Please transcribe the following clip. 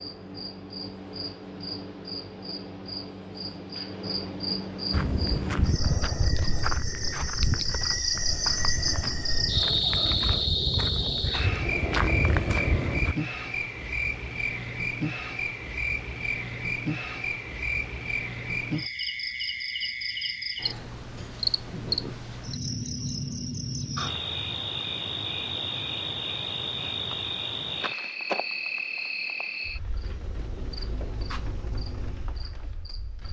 (no speech)